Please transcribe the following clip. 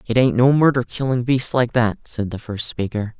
"It ain't no murder-killing beast like that," said the first speaker.